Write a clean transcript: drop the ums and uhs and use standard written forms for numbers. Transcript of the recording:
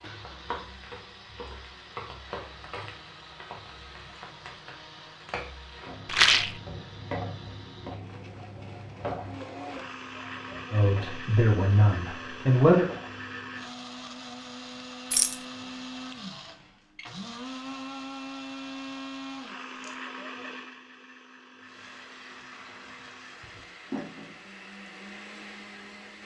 And there were none. And whether...